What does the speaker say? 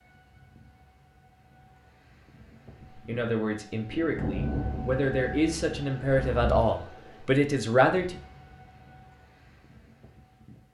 In other words, empirically, whether there is such an imperative at all, but it is rather